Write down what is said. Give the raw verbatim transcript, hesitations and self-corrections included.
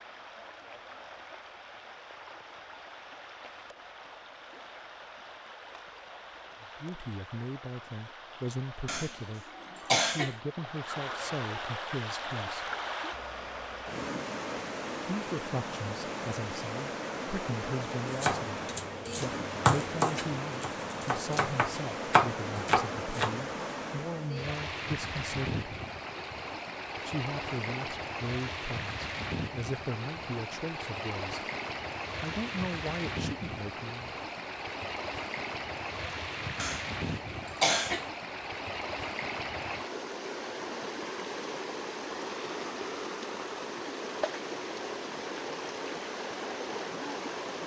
The beauty of May Bartling was in particular that she had given herself so to his face. These reflections, as I saw, quickened his generosity, but, faithful as he might, he saw himself, with the lapse of the period, more and more disconcerted. She had her last grave pause, as if there might be a trace of his. I don't know why it shouldn't make me.